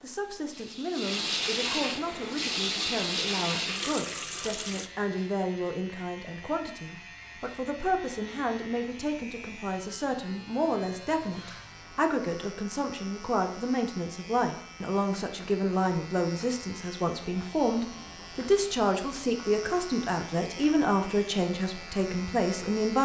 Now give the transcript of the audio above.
The subsistence minimum is of course not a rigidly determined allowance of goods, definite and invariable in kind and quantity, but for the purpose in hand it may be taken to comprise a certain, more or less definite, aggregate of consumption required for the maintenance of life. Along such a given line of low resistance has once been formed, the discharge will seek the accustomed outlet even after a change has taken place in the environment.